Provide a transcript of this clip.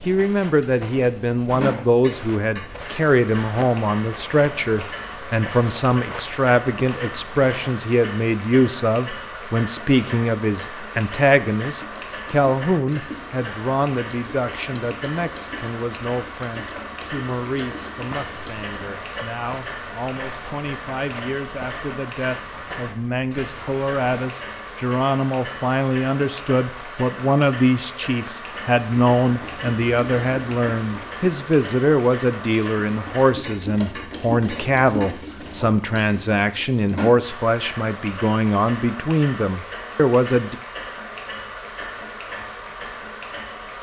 He remembered that he had been one of those who had carried him home on the stretcher, and from some extravagant expressions he had made use of when speaking of his antagonist, Calhoun had drawn the deduction that the Mexican was no friend to Maurice the mustanger. Now, almost 25 years after the death of Mangus Coloradus, Geronimo finally understood what one of these chiefs had known and the other had learned. His visitor was a dealer in horses and horned cattle. Some transaction in horse flesh might be going on between them. There was a